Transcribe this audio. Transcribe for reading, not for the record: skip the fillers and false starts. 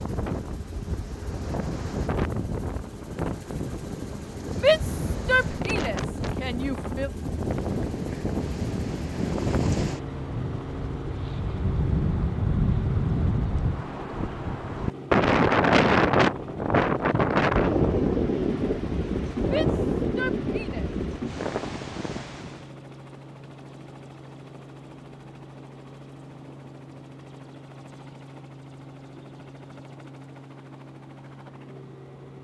Mr. Penis, can you feel...